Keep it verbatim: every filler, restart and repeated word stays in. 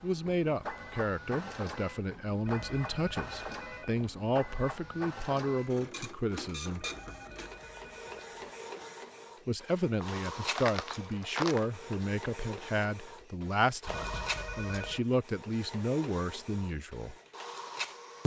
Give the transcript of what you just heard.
It was made up. Character has definite elements and touches, things all perfectly ponderable to criticism. Was evidently at the start to be sure her makeup had had the last touch, and that she looked at least no worse than usual.